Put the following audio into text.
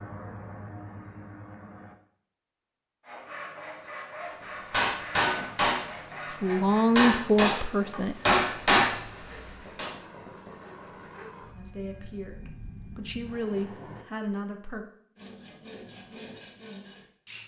It's longed for person as they appeared, but she really had another purpose.